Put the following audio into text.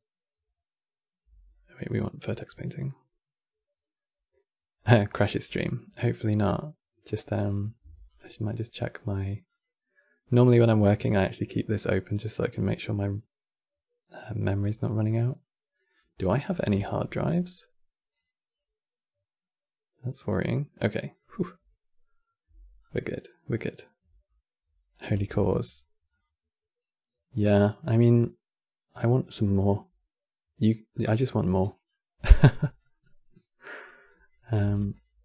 Wait, we want vertex painting. Crash its stream. Hopefully not. Just I might just check my. Normally when I'm working, I actually keep this open just so I can make sure my memory's not running out. Do I have any hard drives? That's worrying. Okay. Whew. We're good. We're good. Holy cause. Yeah, I mean, I want some more. I just want more.